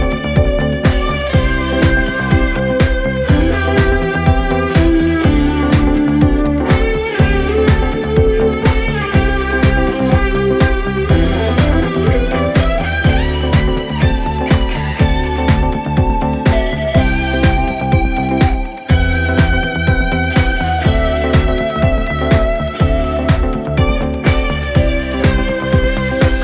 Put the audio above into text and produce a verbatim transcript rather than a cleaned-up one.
(no speech)